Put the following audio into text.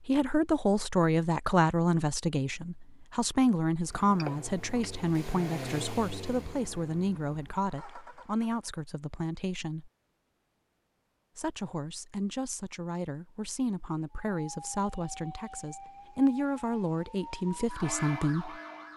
He had heard the whole story of that collateral investigation, how Spangler and his comrades had traced Henry Poindexter's horse to the place where the Negro had caught it, on the outskirts of the plantation. Such a horse and just such a rider were seen upon the prairies of southwestern Texas in the year of our Lord 1850-something,